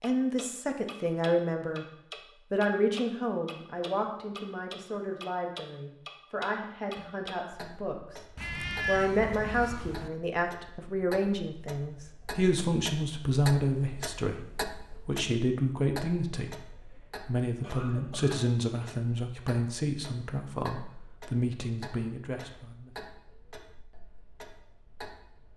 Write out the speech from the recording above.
And the second thing I remember, that on reaching home, I walked into my disordered library, for I had to hunt out some books, where I met my housekeeper in the act of rearranging things. Hugh's function was to preside over history, which he did with great dignity. Many of the prominent citizens of Athens occupying seats on the platform, the meetings being addressed by